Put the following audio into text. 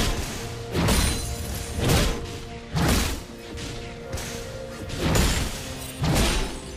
(no speech)